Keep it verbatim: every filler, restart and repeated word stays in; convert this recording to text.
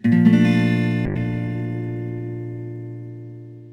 (no speech)